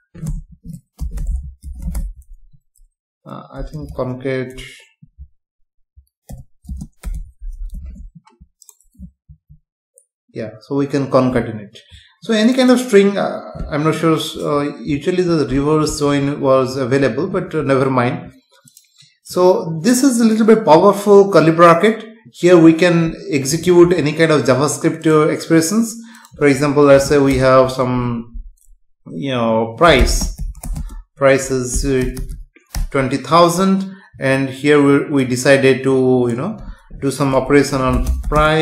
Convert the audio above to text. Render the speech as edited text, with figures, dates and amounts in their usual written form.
I think concat so we can concatenate. So any kind of string, I'm not sure, usually the reverse join was available, but never mind. So this is a little bit powerful curly bracket. Here we can execute any kind of JavaScript expressions. For example, let's say we have some, price is 20,000, and here we decided to, do some operation on price.